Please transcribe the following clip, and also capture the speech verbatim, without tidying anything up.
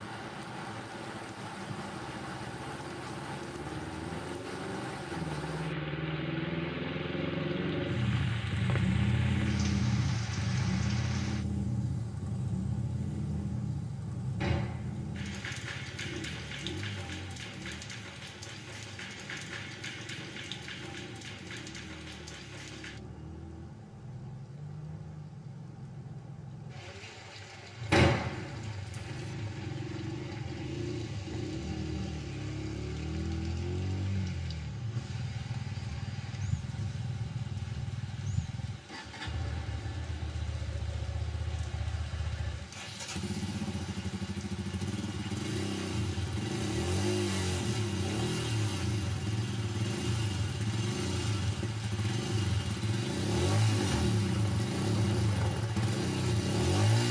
(no speech)